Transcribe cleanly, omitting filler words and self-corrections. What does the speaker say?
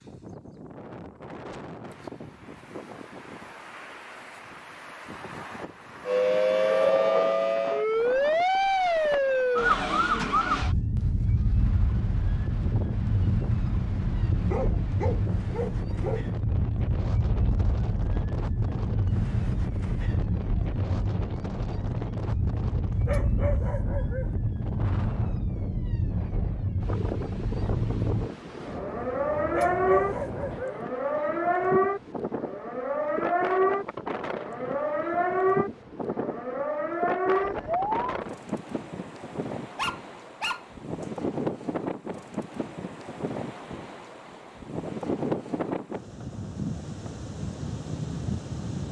(no speech)